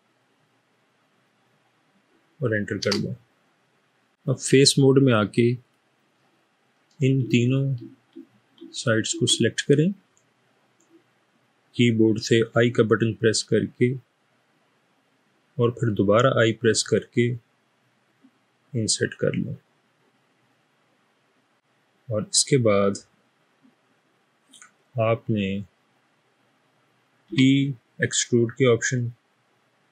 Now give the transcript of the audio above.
और एंटर कर दो। अब फेस मोड में आके इन तीनों साइड्स को सिलेक्ट करें, कीबोर्ड से आई का बटन प्रेस करके और फिर दोबारा आई प्रेस करके इंसर्ट कर लो। और इसके बाद आपने ई एक्सट्रूड के ऑप्शन